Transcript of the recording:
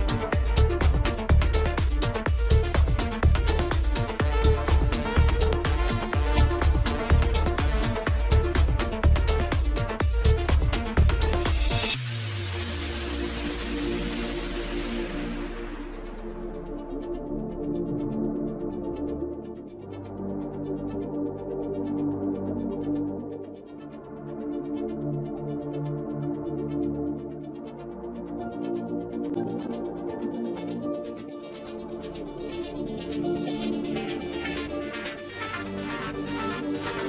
(no speech)